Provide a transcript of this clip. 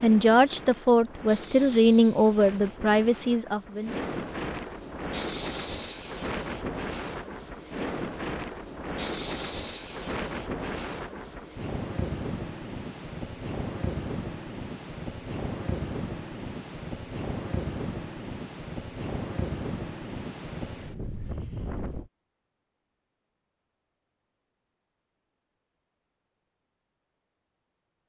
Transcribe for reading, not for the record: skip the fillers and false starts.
and George IV was still reigning over the privacies of Windsor.